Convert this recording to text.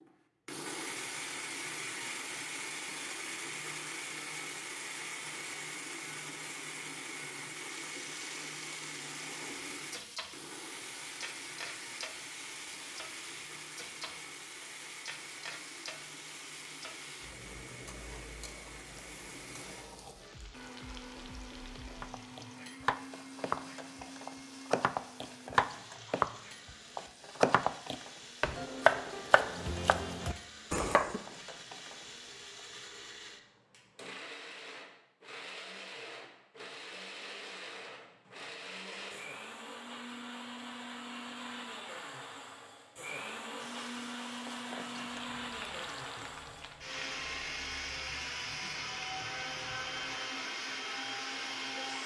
(no speech)